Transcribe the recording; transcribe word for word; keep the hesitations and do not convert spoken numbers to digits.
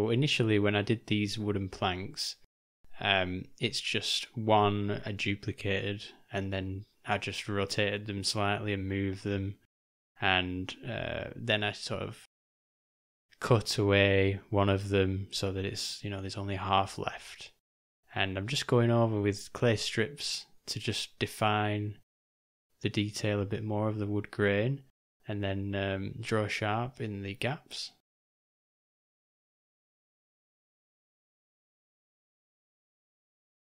Initially, when I did these wooden planks, um, it's just one I duplicated, and then I just rotated them slightly and moved them, and uh, then I sort of cut away one of them so that it's, you know, there's only half left. And I'm just going over with clay strips to just define the detail a bit more of the wood grain, and then um, draw sharp in the gaps.